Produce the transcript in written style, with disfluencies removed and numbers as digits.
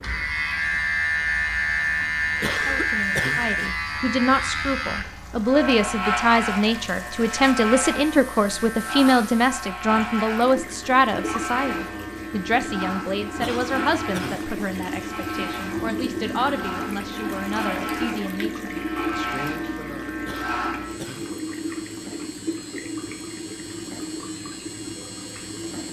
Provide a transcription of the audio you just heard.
Who did not scruple, oblivious of the ties of nature, to attempt illicit intercourse with a female domestic drawn from the lowest strata of society. The dressy young blade said it was her husband that put her in that expectation, or at least it ought to be, unless she were another Ephesian matron.